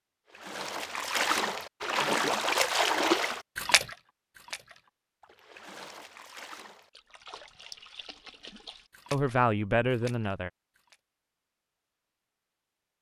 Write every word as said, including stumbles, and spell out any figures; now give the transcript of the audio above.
Know her value better than another.